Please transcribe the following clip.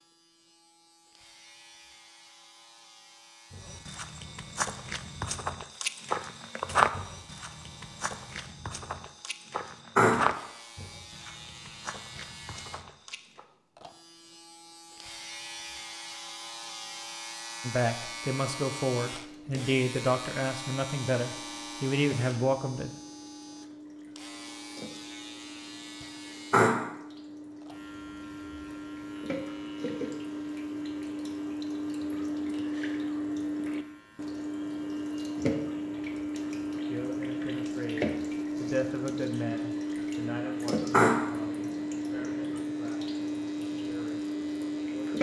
Back, they must go forward. And indeed, the doctor asked for nothing better. He would even have welcomed it. Feel and been afraid. The death of a good man. The night of one.